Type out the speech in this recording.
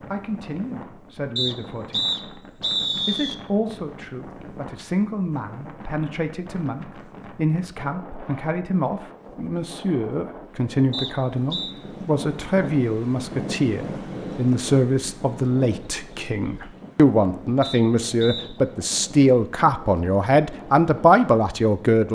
I continue, said Louis XIV. Is it also true that a single man penetrated to Monk in his camp and carried him off? Monsieur, continued the Cardinal, was a Treville musketeer in the service of the late King. You want nothing, monsieur, but the steel cap on your head and a Bible at your girdle.